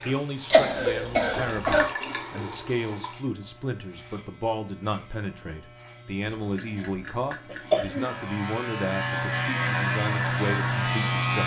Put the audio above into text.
He only struck the animal's carapace, and the scales flew to splinters, but the ball did not penetrate. The animal is easily caught. It is not to be wondered at that the species is on its way to complete destruction.